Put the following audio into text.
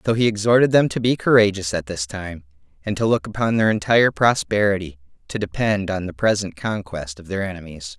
though he exhorted them to be courageous at this time, and to look upon their entire prosperity to depend on the present conquest of their enemies.